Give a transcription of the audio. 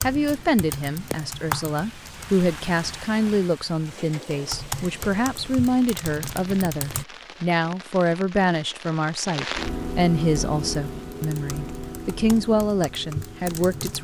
"Have you offended him?" asked Ursula, who had cast kindly looks on the thin face, which perhaps reminded her of another, now forever banished from our sight, and his also memory. The Kingswell election had worked its